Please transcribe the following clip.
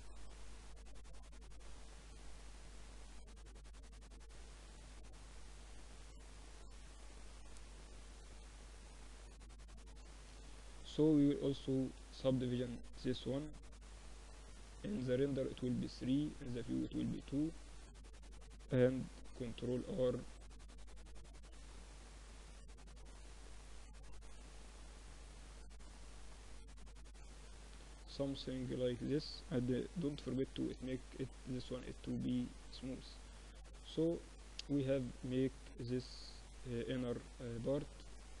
So we will also subdivision this one. In the render it will be 3, in the view it will be 2, and Control R something like this, and don't forget to make it this one to be smooth. So we have make this inner part